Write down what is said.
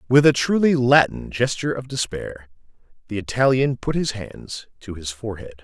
With a truly Latin gesture of despair, the Italian put his hands to his forehead.